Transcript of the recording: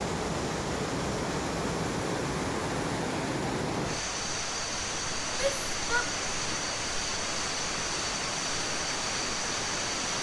(no speech)